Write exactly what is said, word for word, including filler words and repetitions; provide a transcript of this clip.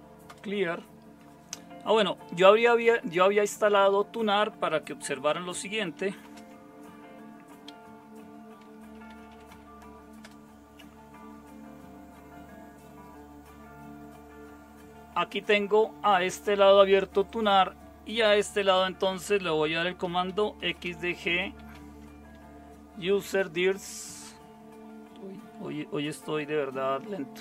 Clear. Ah, bueno, yo había, yo había instalado Tunar para que observaran lo siguiente. Aquí tengo a este lado abierto Tunar y a este lado entonces le voy a dar el comando xdg user dirs. Hoy, hoy estoy de verdad lento.